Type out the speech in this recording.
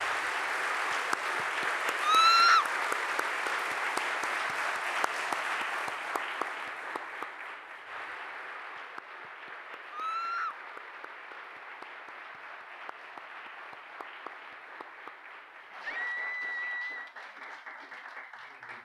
(no speech)